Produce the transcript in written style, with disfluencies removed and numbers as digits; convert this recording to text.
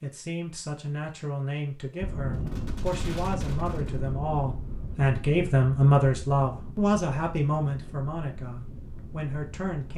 It seemed such a natural name to give her, for she was a mother to them all, and gave them a mother's love. It was a happy moment for Monica when her turn came.